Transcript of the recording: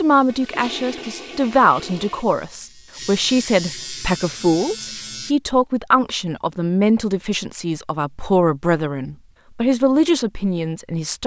Marmaduke Ashurst was devout and decorous. Where she said, "Pack of fools," he talked with unction of the mental deficiencies of our poorer brethren. But his religious opinions and his